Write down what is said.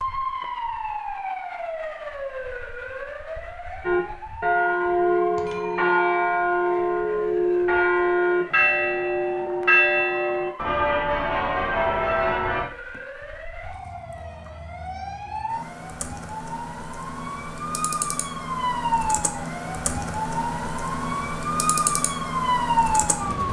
(no speech)